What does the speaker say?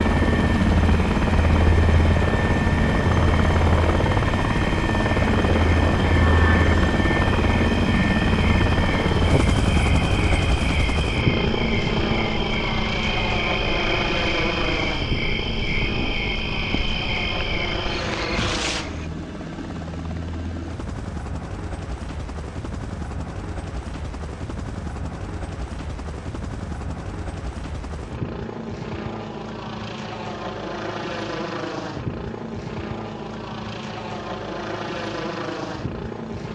(no speech)